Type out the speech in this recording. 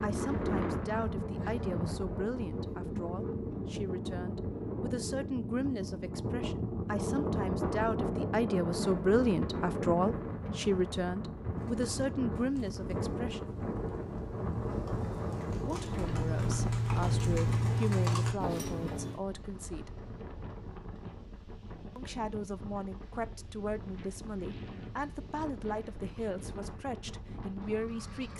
I sometimes doubt if the idea was so brilliant, after all, she returned, with a certain grimness of expression. I sometimes doubt if the idea was so brilliant, after all, she returned, with a certain grimness of expression. What horrors? Asked Will, humouring the flower for its odd conceit. Long shadows of morning crept toward me dismally, and the pallid light of the hills was stretched in weary streaks